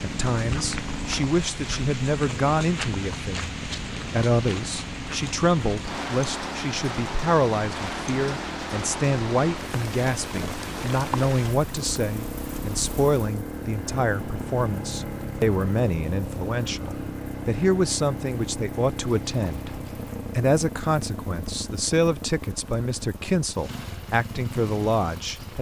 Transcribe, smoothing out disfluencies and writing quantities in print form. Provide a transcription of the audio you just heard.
At times, she wished that she had never gone into the affair. At others, she trembled lest she should be paralyzed with fear and stand white and gasping, not knowing what to say and spoiling the entire performance. They were many and influential, that here was something which they ought to attend, and as a consequence, the sale of tickets by Mr. Kinsel, acting for the lodge,